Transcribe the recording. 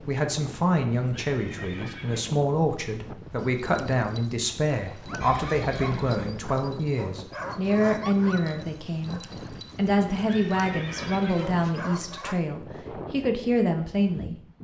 We had some fine young cherry trees in a small orchard that we cut down in despair after they had been growing 12 years. Nearer and nearer they came, and as the heavy wagons rumbled down the east trail, he could hear them plainly.